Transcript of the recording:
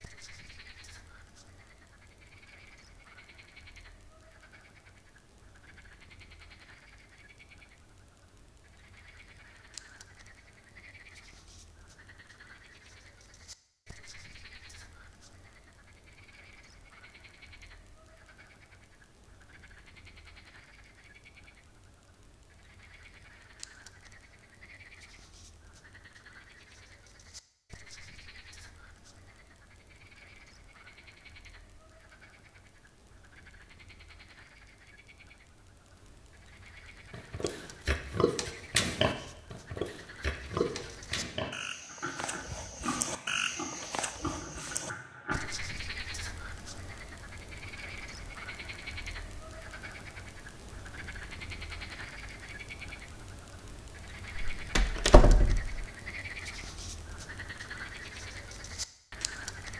(no speech)